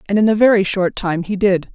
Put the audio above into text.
And in a very short time he did.